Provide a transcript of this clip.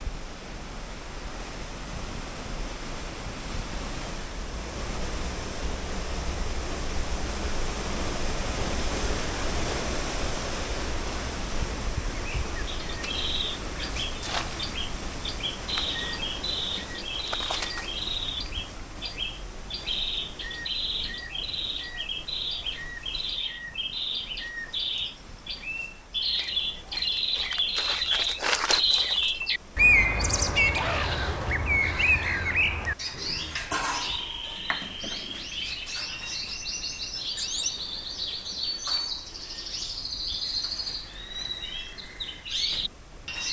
(no speech)